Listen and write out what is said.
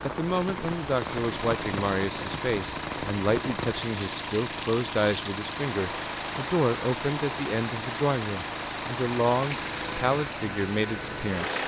At the moment when the doctor was wiping Marius' face, and lightly touching his still closed eyes with his finger, a door opened at the end of the drawing room, and a long, pallid figure made its appearance.